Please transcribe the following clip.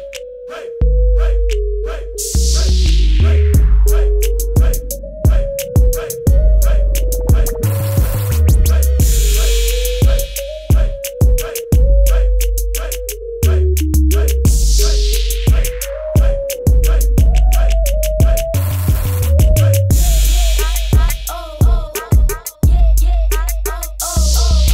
(no speech)